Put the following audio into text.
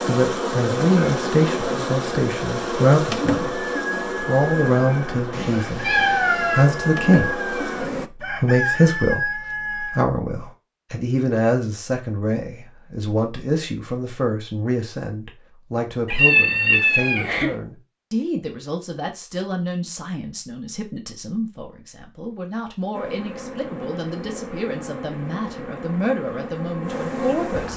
Transylvania Station is one station throughout this realm, for all the realm to please him. As to the king, who makes his will our will, and even as a second ray is wont to issue from the first and reascend, like to a pilgrim who would fain return. Indeed, the results of that still unknown science known as hypnotism, for example, were not more inexplicable than the disappearance of the matter of the murderer at the moment when Corbett